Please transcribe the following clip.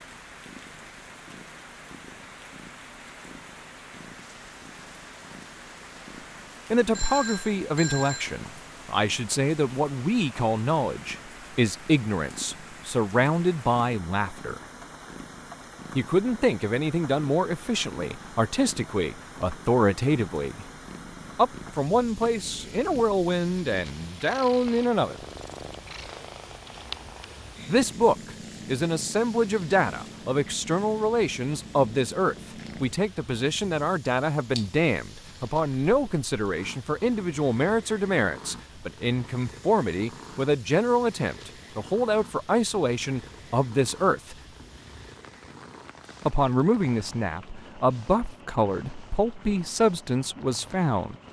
In the topography of intellection, I should say that what we call knowledge is ignorance surrounded by laughter. You couldn't think of anything done more efficiently, artistically, authoritatively. Up from one place in a whirlwind and down in another. This book is an assemblage of data of external relations of this Earth. We take the position that our data have been damned upon no consideration for individual merits or demerits, but in conformity with a general attempt to hold out for isolation of this Earth. Upon removing the snap, a buff-colored, pulpy substance was found.